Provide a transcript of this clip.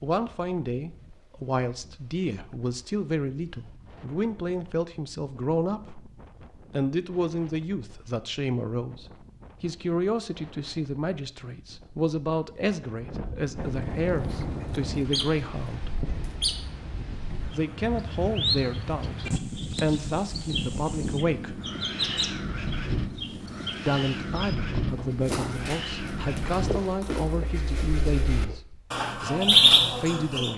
One fine day, whilst Dia was still very little, Gwynplaine felt himself grown up, and it was in the youth that shame arose. His curiosity to see the magistrates was about as great as the hare's to see the greyhound. They cannot hold their tongues, and thus keep the public awake. Gallant Paddy, at the back of the box, had cast a light over his diffused ideas, then faded away.